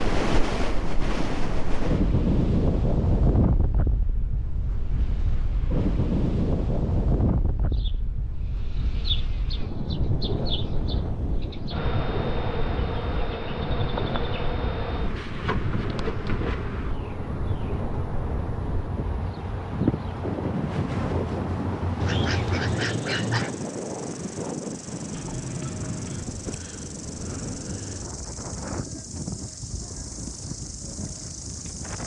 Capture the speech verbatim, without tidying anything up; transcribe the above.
(no speech)